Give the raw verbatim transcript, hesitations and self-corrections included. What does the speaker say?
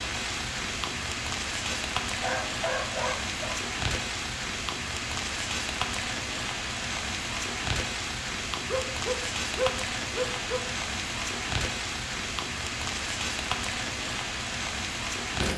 (no speech)